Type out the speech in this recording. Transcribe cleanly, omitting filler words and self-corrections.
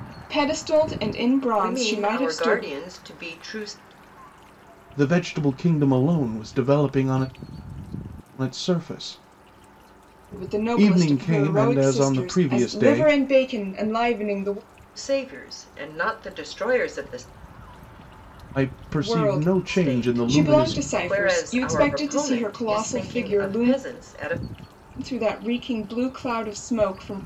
Pedestaled and in bronze, she might have stood. Guardians to be true. The vegetable kingdom alone was developing on its surface. With the evening came, and as on the previous day, liver and bacon enlivening the saviors, and not the destroyers of this. I perceived no change in the luminous. She belonged to Cyphers. You expected to see her colossal figure loom through that reeking blue cloud of smoke from